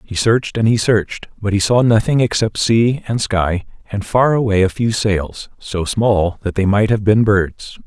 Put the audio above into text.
He searched and he searched, but he saw nothing except sea and sky, and far away a few sails, so small that they might have been birds.